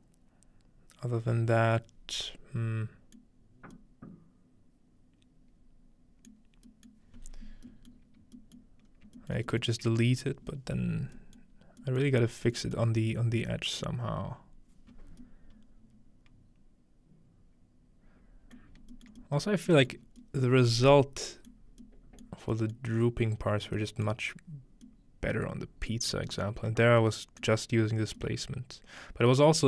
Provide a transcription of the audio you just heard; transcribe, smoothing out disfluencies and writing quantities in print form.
Other than that, I could just delete it, but then I really gotta fix it on the edge somehow. Also, I feel like the result for the drooping parts were just much better on the pizza example, and there I was just using displacement. But it was also